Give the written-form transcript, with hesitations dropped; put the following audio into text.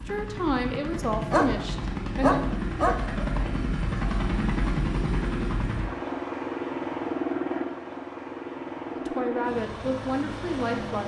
After a time, it was all finished. Toy rabbit looked wonderfully lifelike.